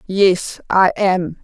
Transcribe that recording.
Yes, I am.